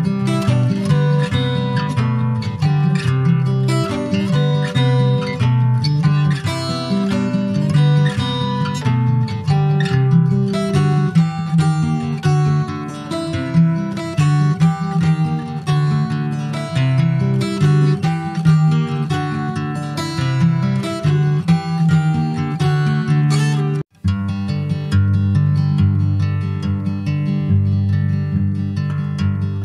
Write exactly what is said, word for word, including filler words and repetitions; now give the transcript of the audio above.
(no speech)